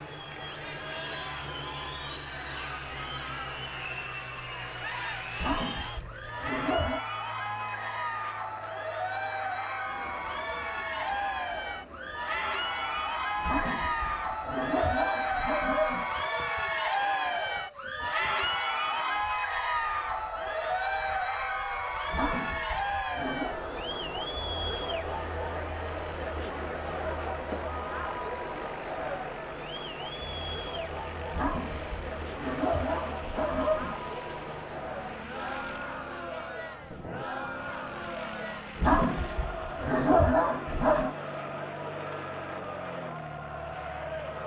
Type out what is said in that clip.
(no speech)